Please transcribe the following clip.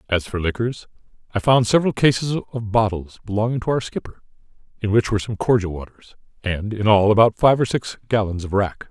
As for liquors, I found several cases of bottles belonging to our skipper, in which were some cordial waters, and in all about 5 or 6 gallons of rack.